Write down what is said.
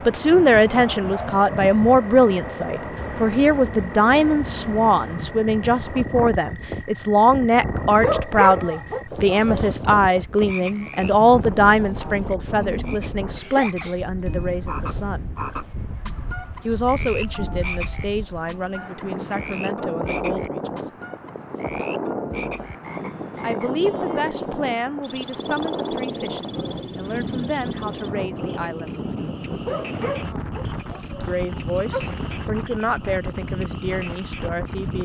But soon their attention was caught by a more brilliant sight, for here was the diamond swan swimming just before them, its long neck arched proudly, the amethyst eyes gleaming, and all the diamond-sprinkled feathers glistening splendidly under the rays of the sun. He was also interested in a stage line running between Sacramento and the gold regions. I believe the best plan will be to summon the 3 fishes, and learn from them how to raise the island. Brave voice, for he could not bear to think of his dear niece Dorothy being